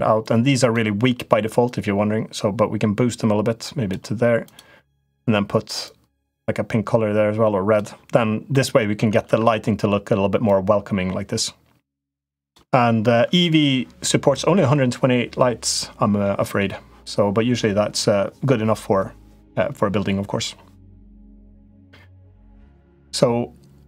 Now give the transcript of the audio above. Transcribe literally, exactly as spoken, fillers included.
out, and these are really weak by default if you're wondering, so but we can boost them a little bit, maybe to there, and then put like a pink color there as well, or red. Then this way we can get the lighting to look a little bit more welcoming like this. And uh, Eevee supports only one hundred twenty-eight lights, I'm uh, afraid. So, but usually that's uh, good enough for uh, for a building, of course. So